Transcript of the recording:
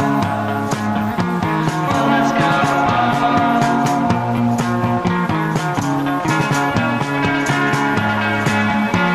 (no speech)